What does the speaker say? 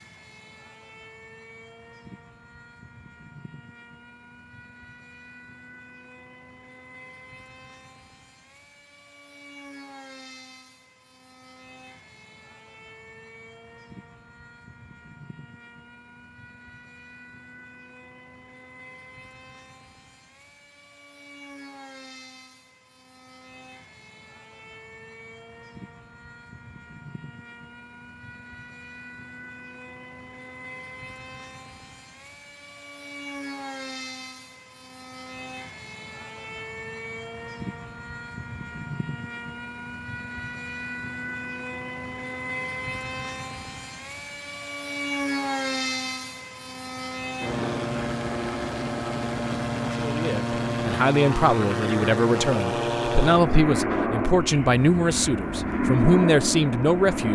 Highly improbable that he would ever return. Penelope was importuned by numerous suitors, from whom there seemed no refuge